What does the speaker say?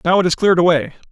Now it is cleared away.